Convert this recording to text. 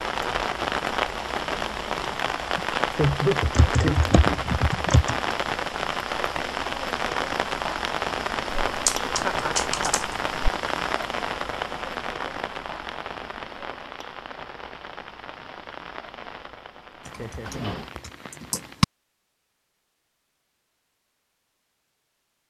Okay.